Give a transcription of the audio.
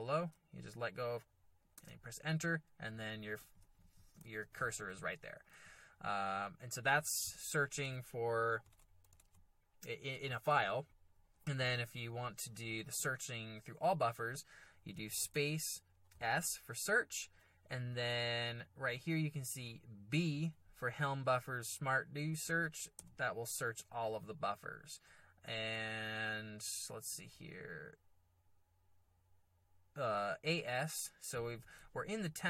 below. You just let go and you press enter, and then your cursor is right there. And so that's searching for in a file. And then if you want to do the searching through all buffers, you do space S for search. And then right here you can see B for Helm Buffers Smart Do Search. That will search all of the buffers. And let's see here. AS, so we're in the temp